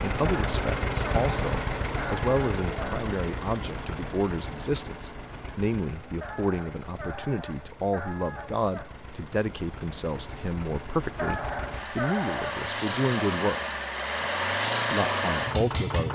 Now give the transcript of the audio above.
in other respects also, as well as in the primary object of the order's existence, namely the affording of an opportunity to all who loved God to dedicate themselves to Him more perfectly, the new religious were doing good work. La Conculta